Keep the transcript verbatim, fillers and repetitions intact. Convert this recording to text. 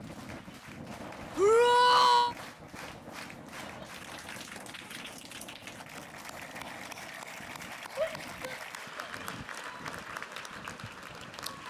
(no speech)